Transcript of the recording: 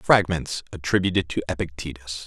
fragments attributed to Epictetus.